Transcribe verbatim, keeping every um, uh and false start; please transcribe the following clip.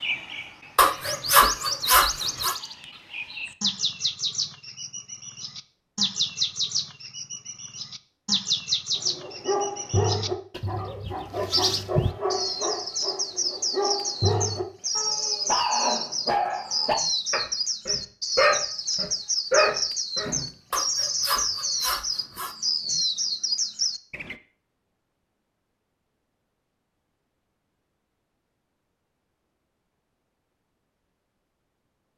(no speech)